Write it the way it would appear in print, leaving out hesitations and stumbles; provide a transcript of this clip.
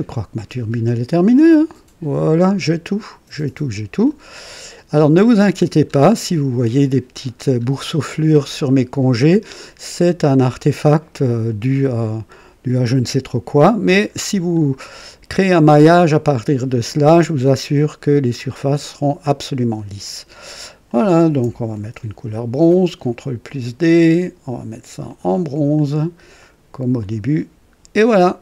Je crois que ma turbine, elle est terminée. Hein. Voilà, j'ai tout. Alors ne vous inquiétez pas, si vous voyez des petites boursouflures sur mes congés, c'est un artefact dû à je ne sais trop quoi. Mais si vous créez un maillage à partir de cela, je vous assure que les surfaces seront absolument lisses. Voilà, donc on va mettre une couleur bronze, CTRL+D, on va mettre ça en bronze, comme au début, et voilà.